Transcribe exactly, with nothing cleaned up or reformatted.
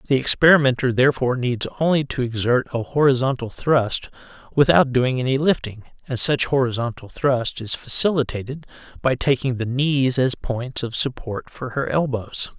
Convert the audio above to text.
The experimenter therefore needs only to exert a horizontal thrust without doing any lifting, as such horizontal thrust is facilitated by taking the knees as points of support for her elbows.